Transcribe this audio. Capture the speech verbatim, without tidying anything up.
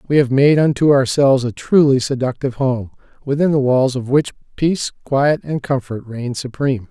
we have made unto ourselves a truly seductive home, within the walls of which peace, quiet, and comfort reign supreme.